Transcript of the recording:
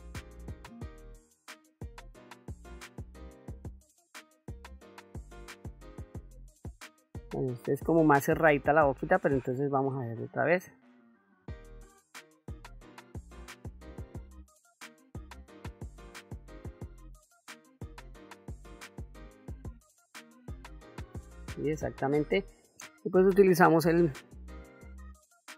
Es como más cerradita la boquita, pero entonces vamos a ver otra vez. Sí, exactamente. Y pues utilizamos el